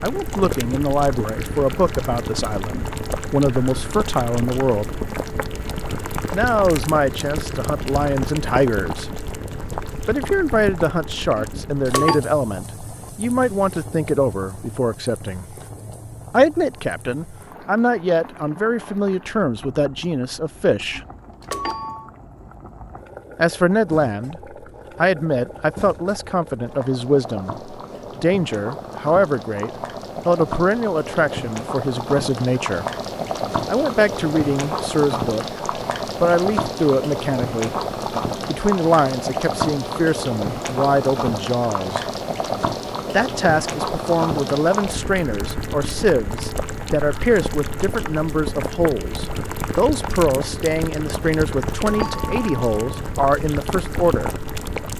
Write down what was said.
I went looking in the library for a book about this island, one of the most fertile in the world. Now's my chance to hunt lions and tigers. But if you're invited to hunt sharks in their native element, you might want to think it over before accepting. I admit, Captain, I'm not yet on very familiar terms with that genus of fish. As for Ned Land, I admit I felt less confident of his wisdom. Danger, however great, held a perennial attraction for his aggressive nature. I went back to reading Sir's book, but I leafed through it mechanically. Between the lines, I kept seeing fearsome, wide-open jaws. That task is performed with 11 strainers, or sieves, that are pierced with different numbers of holes. Those pearls staying in the strainers with 20 to 80 holes are in the first order.